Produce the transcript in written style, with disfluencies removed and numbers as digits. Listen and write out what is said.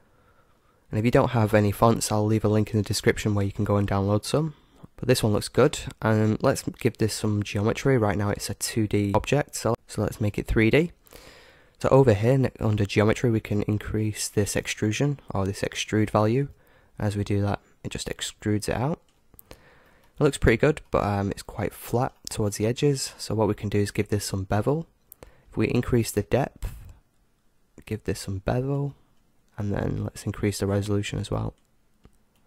And if you don't have any fonts, I'll leave a link in the description where you can go and download some. But this one looks good, and let's give this some geometry. Right now it's a 2D object, so let's make it 3D. So over here under geometry we can increase this extrusion, or this extrude value. As we do that, it just extrudes it out. It looks pretty good, but it's quite flat towards the edges, so what we can do is give this some bevel. If we increase the depth, give this some bevel, and then let's increase the resolution as well.